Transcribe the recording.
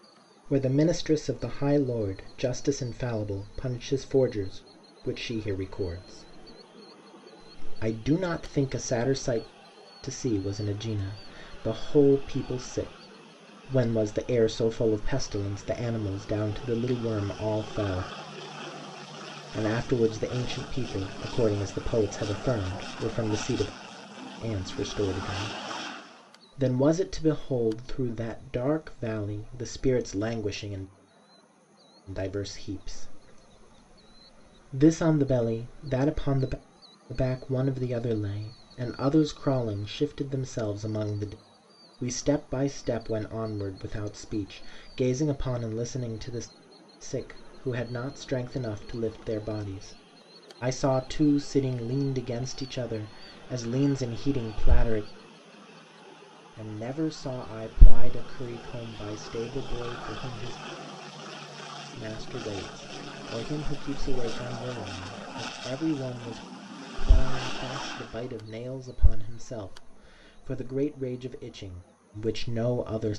Where the ministress of the High Lord, Justice Infallible, punishes forgers, which she here records. I do not think a sadder sight to see was in Aegina, the whole people sick. When was the air so full of pestilence, the animals down to the little worm all fell. And afterwards the ancient people, according as the poets have affirmed, were from the seed of ants restored again. Then was it to behold through that dark valley the spirits languishing in diverse heaps, this on the belly, that upon the back one of the other lay, and others crawling shifted themselves among the dead. We step by step went onward without speech, gazing upon and listening to the sick who had not strength enough to lift their bodies. I saw two sitting leaned against each other, as leans in heating platter, and never saw I plied a currycomb by stable boy for whom his master waits, or him who keeps awake unwillingly, as every one was plying fast the bite of nails upon himself, for the great rage of itching, which no other